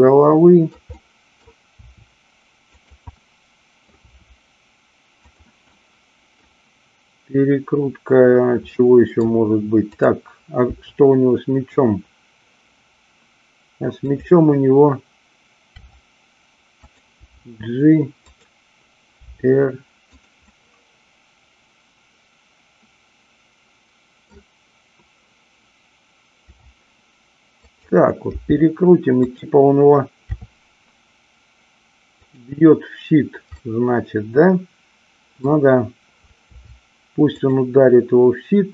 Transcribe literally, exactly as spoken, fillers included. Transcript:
Where are we? Перекрутка, чего еще может быть? Так, а что у него с мечом? А с мечом у него G, R, так, вот перекрутим, и типа он его бьет в щит, значит, да? Ну да. Пусть он ударит его в щит.